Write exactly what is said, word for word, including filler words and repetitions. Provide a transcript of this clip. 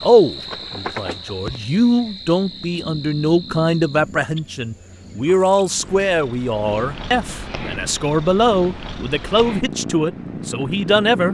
"Oh," replied George, "you don't be under no kind of apprehension. We're all square, we are. F, and a score below, with a clove hitched to it, so he done ever."